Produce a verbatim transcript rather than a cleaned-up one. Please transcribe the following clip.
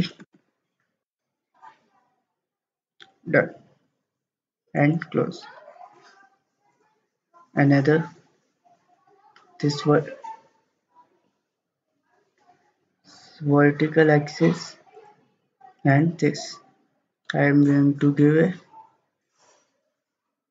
Done. And close. Another this one vertical axis and this I am going to give a